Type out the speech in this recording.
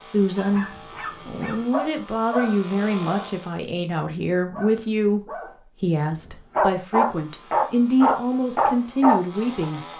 Susan, would it bother you very much if I ate out here with you? He asked. By frequent, indeed almost continued weeping,